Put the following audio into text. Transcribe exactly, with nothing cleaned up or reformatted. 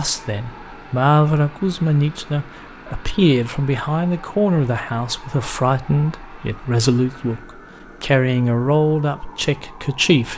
Just then Mavra Kuzminichna appeared from behind the corner of the house with a frightened yet resolute look, carrying a rolled-up check kerchief